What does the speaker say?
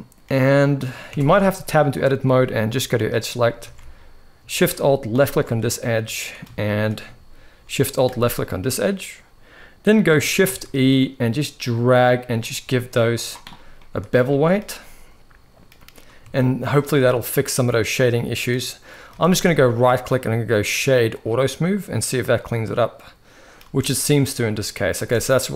And you might have to tab into edit mode and just go to edge select, Shift Alt left click on this edge and Shift Alt left click on this edge. Then go Shift E and just drag and just give those a bevel weight. And hopefully that'll fix some of those shading issues. I'm just going to go right click and I'm going to go Shade Auto Smooth and see if that cleans it up, which it seems to in this case. Okay, so that's